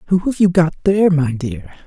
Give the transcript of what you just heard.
Who have you got there, my dear?